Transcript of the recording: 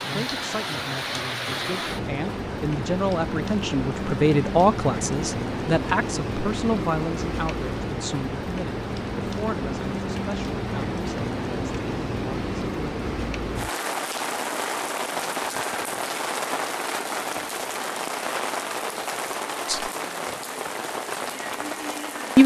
Great excitement was good, and in the general apprehension which pervaded all classes, that acts of personal violence and outrage would soon be committed, the foreign residents especially found themselves placed in the markets of